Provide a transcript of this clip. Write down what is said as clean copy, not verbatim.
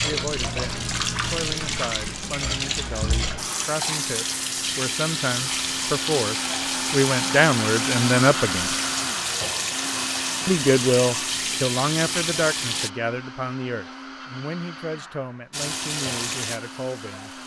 He avoided it, toiling aside, plunging into gullies, crossing pits, where sometimes, perforce, we went downwards and then up again. He Goodwill, till long after the darkness had gathered upon the earth, and when he trudged home, at length he knew he had a coal bin.